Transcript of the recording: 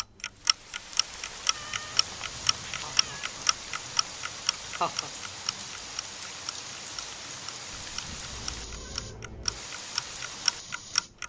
(no speech)